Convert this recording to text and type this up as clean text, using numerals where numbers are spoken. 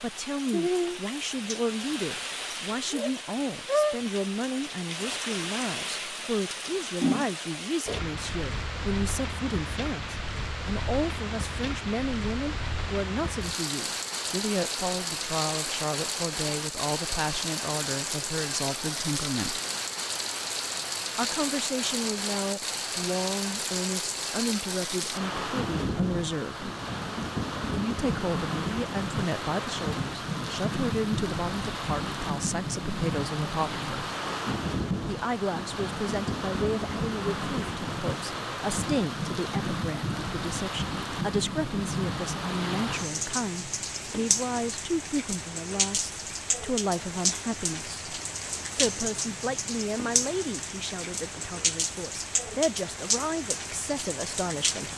But tell me, why should your leader, why should you all spend your money and risk your lives? For it is your lives you risk, monsieur, when you set foot in France. And all for us French men and women who are nothing to you. Juliet followed the trial of Charlotte Corday with all the passionate ardor of her exalted temperament. Our conversation was now long, earnest, uninterrupted, and totally unreserved. When you take hold of Marie Antoinette by the shoulders, shove her into the bottom of the cart, and pile sacks of potatoes on the top of her. The eyeglass was presented by way of adding a reproof to the hoax, a sting to the epigram of the deception. A discrepancy of this unnatural kind gave rise too frequently, alas, to a life of unhappiness. "Sir Percy Blakeney and my lady," he shouted at the top of his voice. "They're just arriving." Excessive astonishment